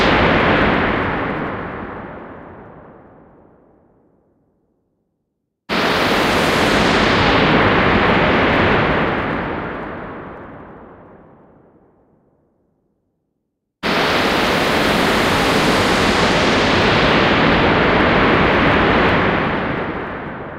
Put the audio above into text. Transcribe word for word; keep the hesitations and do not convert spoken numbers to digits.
(no speech)